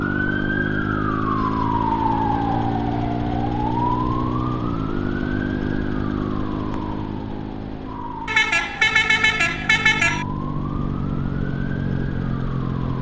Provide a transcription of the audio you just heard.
(no speech)